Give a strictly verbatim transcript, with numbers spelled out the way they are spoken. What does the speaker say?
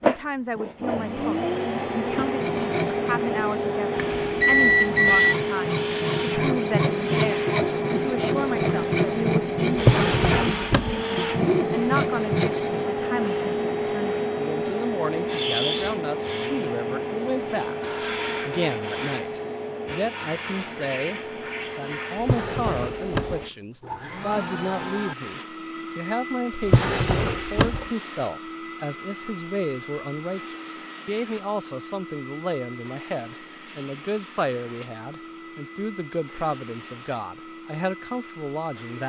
Sometimes I would feel my pulse and count its beats for half an hour together, anything to mark the time, to prove that it was there, and to assure myself that we would be some strangers in time, and knock on a gift of the timelessness of eternity. He went in the morning to gather ground nuts to the river, and went back again that night. Yet I can say, that in all my sorrows and afflictions, God did not leave me. To have my patience towards himself, as if his ways were unrighteous. He gave me also something to lay under my head, and a good fire we had; and through the good providence of God, I had a comfortable lodging that night.